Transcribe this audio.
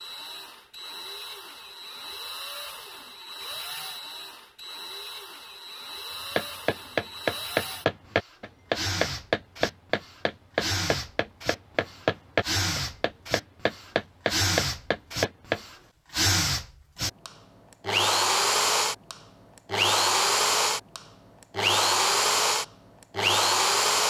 (no speech)